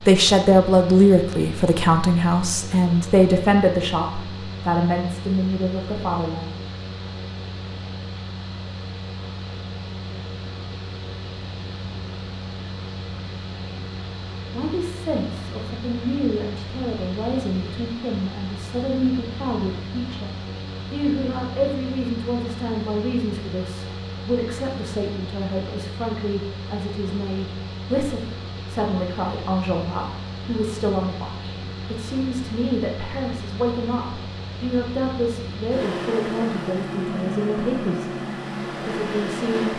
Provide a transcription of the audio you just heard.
They shed their blood lyrically for the counting house, and they defended the shop, that immense diminutive of the fatherland. Why this sense of something new and terrible rising between him and the suddenly beclouded future? You who have every reason to understand my reasons for this would accept the statement, I hope, as frankly as it is made. Listen, suddenly cried Enjolras, who was still on watch. It seems to me that Paris is waking up. You have doubtless read a full account of those details in the papers. If it be seen